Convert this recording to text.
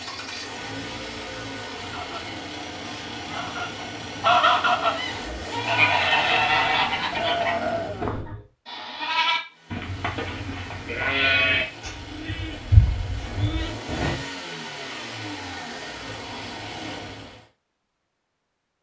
(no speech)